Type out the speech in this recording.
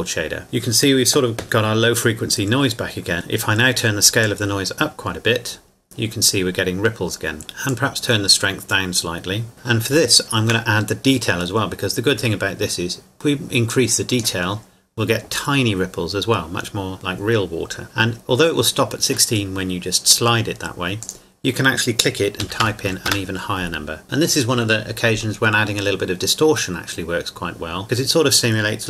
shader. You can see we've sort of got our low frequency noise back again. If I now turn the scale of the noise up quite a bit, you can see we're getting ripples again, and perhaps turn the strength down slightly. And for this I'm going to add the detail as well, because the good thing about this is if we increase the detail we'll get tiny ripples as well, much more like real water. And although it will stop at 16 when you just slide it that way, you can actually click it and type in an even higher number. And this is one of the occasions when adding a little bit of distortion actually works quite well, because it sort of simulates